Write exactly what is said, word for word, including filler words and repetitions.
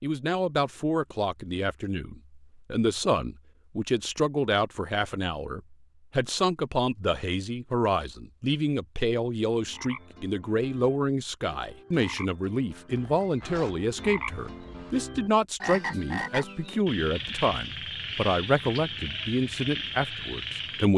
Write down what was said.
It was now about four o'clock in the afternoon, and the sun, which had struggled out for half an hour, had sunk upon the hazy horizon, leaving a pale yellow streak in the gray lowering sky. A nation of relief involuntarily escaped her. This did not strike me as peculiar at the time, but I recollected the incident afterwards, and